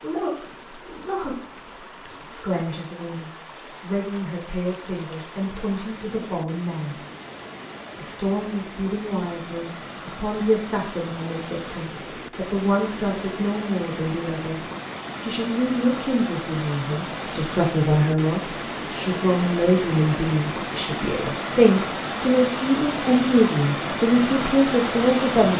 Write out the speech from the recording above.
Look, exclaimed Evelina, wringing her pale fingers and pointing to the fallen man. The storm was beating wildly upon the assassin and his victim, but the one felt it no more than the other. He should really no kindred beneath him to suffer by her loss. Should grown no human being should be able to think, to make evil and healing the recipients of all revenge